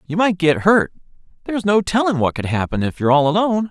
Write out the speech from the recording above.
You might get hurt. There's no telling what could happen if you're all alone.